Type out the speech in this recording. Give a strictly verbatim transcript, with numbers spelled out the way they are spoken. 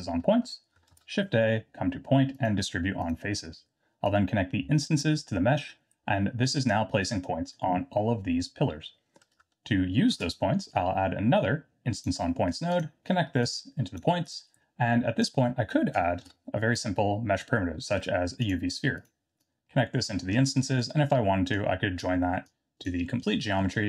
on points, Shift A, come to point and distribute on faces. I'll then connect the instances to the mesh, and this is now placing points on all of these pillars. To use those points, I'll add another instance on points node, connect this into the points, and at this point I could add a very simple mesh primitive such as a U V sphere. Connect this into the instances, and if I wanted to, I could join that to the complete geometry